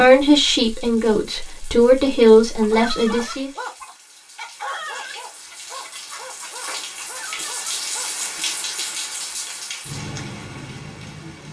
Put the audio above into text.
turned his sheep and goats toward the hills and left Odysseus.